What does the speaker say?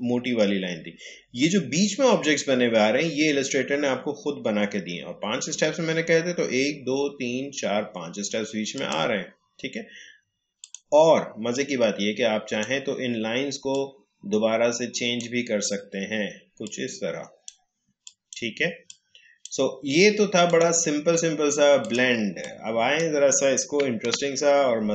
मोटी वाली लाइन थी। ये जो बीच में ऑब्जेक्ट्स बने हुए आ रहे हैं ये इलस्ट्रेटर ने आपको खुद बना के दिए और 5 स्टेप्स में मैंने कहे थे, तो 1 2 3 4 5 स्टेप्स बीच में आ रहे हैं, ठीक है। और मजे की बात यह कि आप चाहें तो इन लाइंस को दोबारा से चेंज भी कर सकते हैं कुछ इस तरह, ठीक है। सो ये तो था बड़ा सिंपल सा ब्लेंड। अब आए जरा सा इसको इंटरेस्टिंग सा और